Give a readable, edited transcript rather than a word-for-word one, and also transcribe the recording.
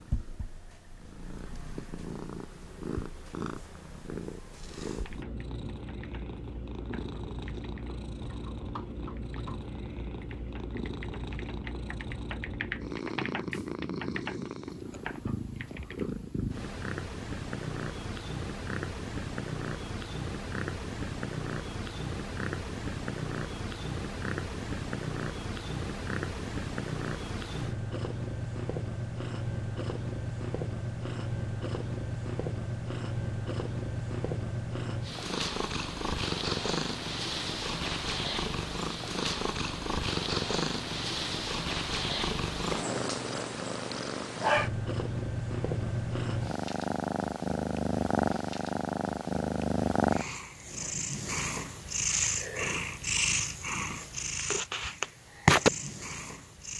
(no speech)